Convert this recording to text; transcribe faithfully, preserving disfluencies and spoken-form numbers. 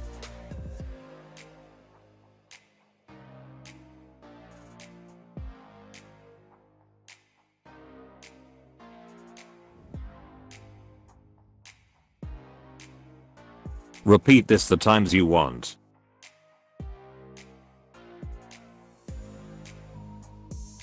Repeat this the times you want.